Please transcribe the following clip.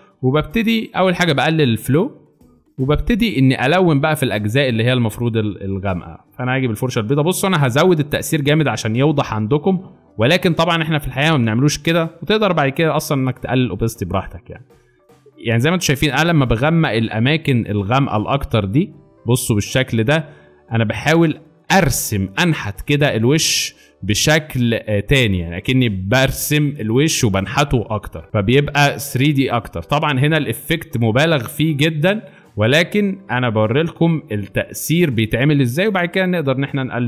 وببتدي اول حاجه بقلل الفلو، وببتدي اني الون بقى في الاجزاء اللي هي المفروض الغامقه. فانا هاجي بالفرشه البيضاء. بصوا انا هزود التاثير جامد عشان يوضح عندكم، ولكن طبعا احنا في الحقيقه ما بنعملوش كده، وتقدر بعد كده اصلا انك تقلل الاوبستي براحتك يعني زي ما انتم شايفين انا لما بغمق الاماكن الغامقه الاكتر دي، بصوا بالشكل ده انا بحاول ارسم انحت كده الوش بشكل تاني، يعني اكني برسم الوش وبنحته اكتر، فبيبقى 3D اكتر. طبعا هنا الافكت مبالغ فيه جدا، ولكن انا بوري لكم التأثير بيتعمل ازاي، وبعد كده نقدر ان احنا نقلل